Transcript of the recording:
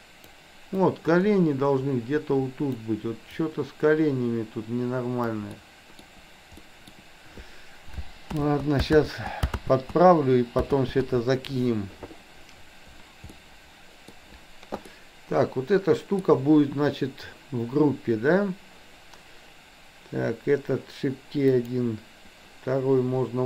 Вот, колени должны где-то вот тут быть. Вот что-то с коленями тут ненормальное. Ладно, сейчас подправлю и потом все это закинем. Так, вот эта штука будет, значит, в группе, да? Так, этот шипки один, второй можно